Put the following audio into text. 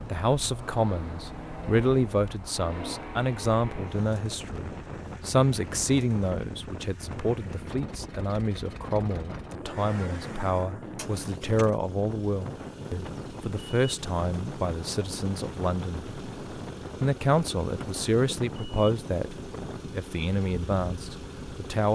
The House of Commons readily voted sums unexampled in our history, sums exceeding those which had supported the fleets and armies of Cromwell at the time when his power was the terror of all the world, for the first time by the citizens of London. In the council it was seriously proposed that, if the enemy advanced, the Tower